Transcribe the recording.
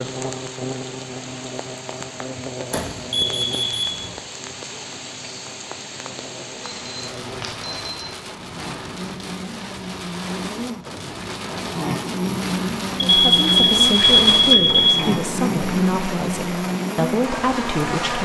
The presence of a social inferiors he was somewhat monopolizing, doubled attitude which